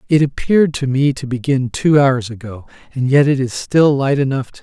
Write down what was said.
It appeared to me to begin 2 hours ago, and yet it is still light enough